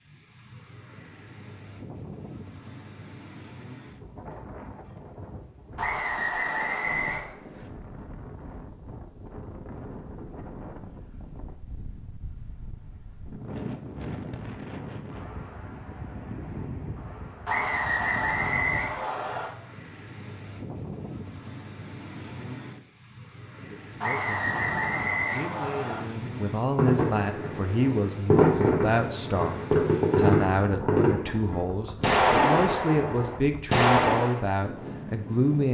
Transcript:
It smote him. He made at him with all his might, for he was most about starved, done out at one or two holes, but mostly it was big trees all about, and gloomy